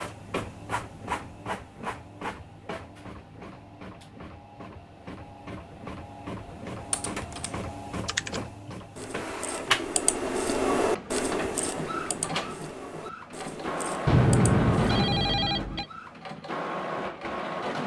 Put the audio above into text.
(no speech)